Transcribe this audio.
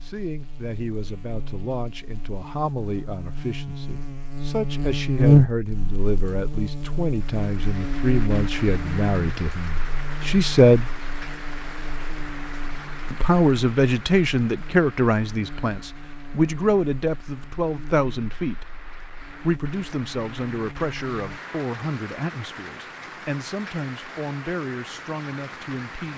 seeing that he was about to launch into a homily on efficiency, such as she had heard him deliver at least 20 times in the 3 months she had been married to him. She said, "The powers of vegetation that characterize these plants, which grow at a depth of 12,000 feet, reproduce themselves under a pressure of 400 atmospheres, and sometimes form barriers strong enough to impede